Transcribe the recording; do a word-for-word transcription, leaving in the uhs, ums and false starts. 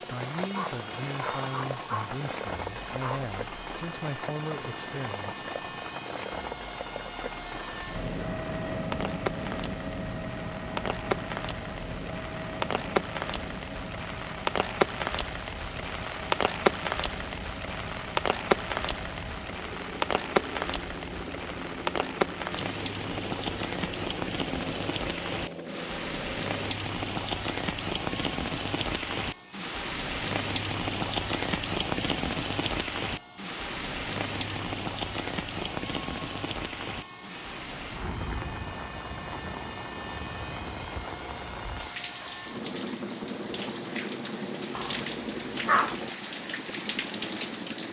By means of unifying and installing, I have, since my former experience,